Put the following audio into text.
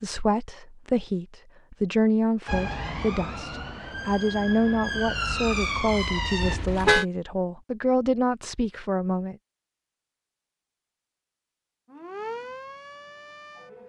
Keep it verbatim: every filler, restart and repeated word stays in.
The sweat, the heat, the journey on foot, the dust, added I know not what sordid quality to this dilapidated hole. The girl did not speak for a moment.